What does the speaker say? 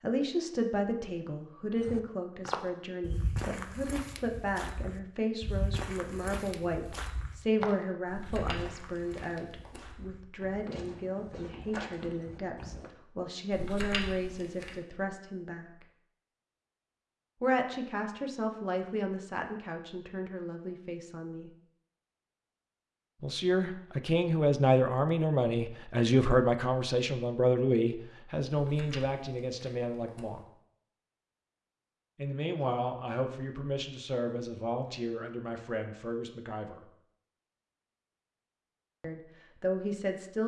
Alicia stood by the table, hooded and cloaked as for a journey, but her hood had slipped back, and her face rose from it marble white, save where her wrathful eyes burned out, with dread and guilt and hatred in their depths, while she had one arm raised as if to thrust him back. Whereat she cast herself lithely on the satin couch and turned her lovely face on me. Monsieur, a king who has neither army nor money, as you have heard my conversation with my brother Louis, has no means of acting against a man like moi. In the meanwhile, I hope for your permission to serve as a volunteer under my friend Fergus MacIvor. Though he said still